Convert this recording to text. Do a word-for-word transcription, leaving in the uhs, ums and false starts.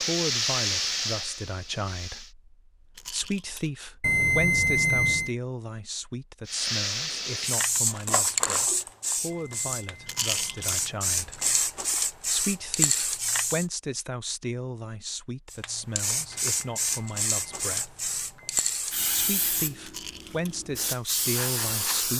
Forward violet, thus did I chide. Sweet thief, whence didst thou steal thy sweet that smells, if not from my love's breath? Forward violet, thus did I chide. Sweet thief, whence didst thou steal thy sweet that smells, if not from my love's breath? Sweet thief, whence didst thou steal thy sweet